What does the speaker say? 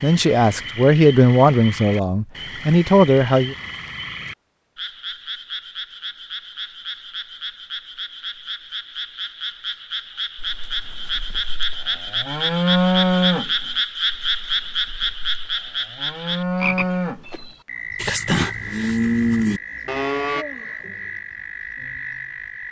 Then she asked where he had been wandering so long, and he told her how he